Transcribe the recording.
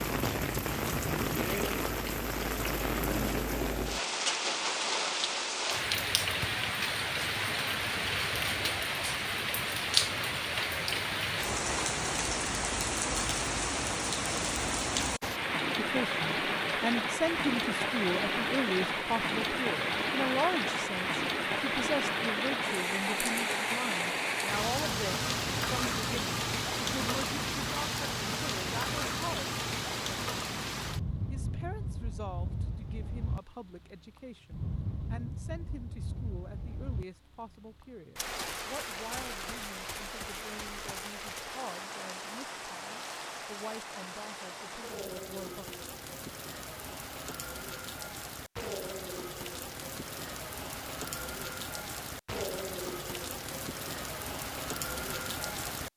And sent him to school at the earliest possible period. In a large sense, he possessed the virtue of independence of mind. Now all of this, from the beginning, the good merchant did not consider that was college. His parents resolved to give him a public education, and sent him to school at the earliest possible period. What wild visions into the brains of Mrs. Hodge and Miss Hodge, the wife and daughter of the principal of Lord Buckingham.